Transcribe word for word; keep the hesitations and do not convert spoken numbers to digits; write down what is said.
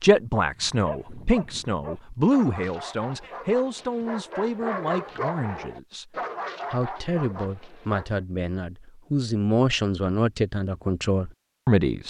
jet black snow, pink snow, blue hailstones, hailstones flavored like oranges. How terrible, muttered Bernard, whose emotions were not yet under control.